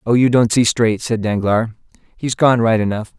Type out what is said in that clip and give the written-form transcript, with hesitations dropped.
"Oh, you don't see straight," said Danglars. "He's gone right enough.